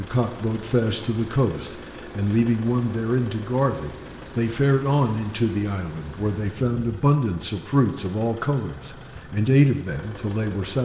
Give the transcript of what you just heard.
The cock rode fast to the coast, and leaving one therein to guard it, they fared on into the island, where they found abundance of fruits of all colors, and ate of them till they were satisfied.